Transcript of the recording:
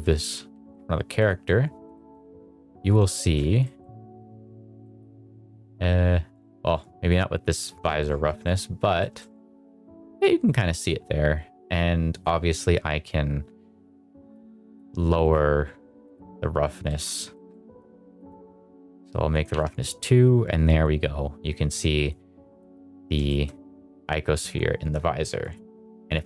this another character, you will see, well, maybe not with this visor roughness, but yeah, you can kind of see it there. And obviously I can lower the roughness. So I'll make the roughness 2, and there we go. You can see the icosphere in the visor. And if